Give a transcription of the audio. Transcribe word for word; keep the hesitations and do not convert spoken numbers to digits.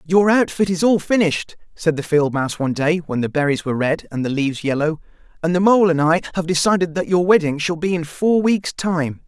"Your outfit is all finished," said the field mouse one day when the berries were red and the leaves yellow, "and the mole and I have decided that your wedding shall be in four weeks' time."